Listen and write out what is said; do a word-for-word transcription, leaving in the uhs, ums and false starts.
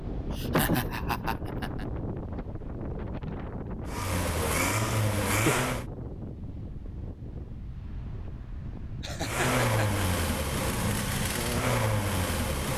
(no speech)